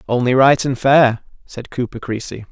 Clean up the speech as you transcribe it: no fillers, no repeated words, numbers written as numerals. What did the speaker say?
"Only right and fair," said Cooper Creasy.